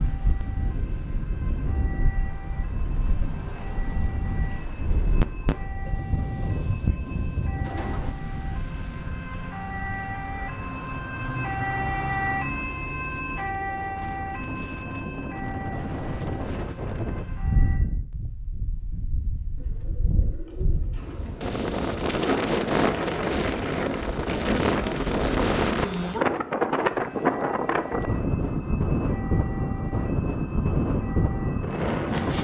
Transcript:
(no speech)